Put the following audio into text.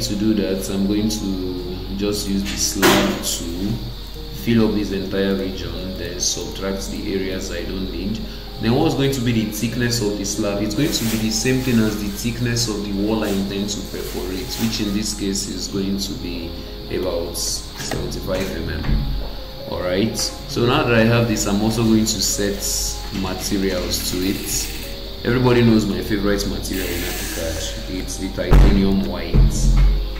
To do that, I'm going to just use the slab to fill up this entire region, then subtract the areas I don't need. Then what's going to be the thickness of the slab? It's going to be the same thing as the thickness of the wall I intend to perforate, which in this case is going to be about 75 mm. Alright, so now that I have this, I'm also going to set materials to it. Everybody knows my favorite material in AutoCAD. It's the titanium white.